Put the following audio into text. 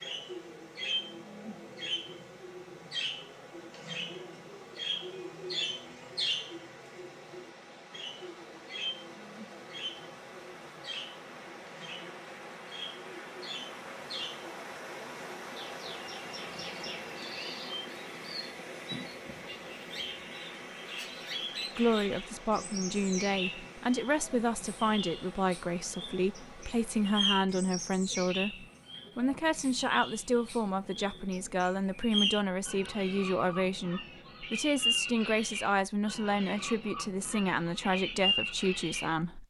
Glory of the sparkling June day, and it rests with us to find it, replied Grace softly, placing her hand on her friend's shoulder. When the curtain shut out the still form of the Japanese girl and the prima donna received her usual ovation, the tears that stood in Grace's eyes were not alone a tribute to the singer and the tragic death of Choo-Choo-san.